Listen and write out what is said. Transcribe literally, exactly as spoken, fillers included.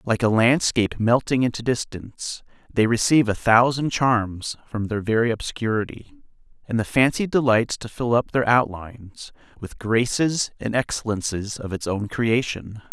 Like a landscape melting into distance, they receive a thousand charms from their very obscurity, and the fancy delights to fill up their outlines with graces and excellences of its own creation.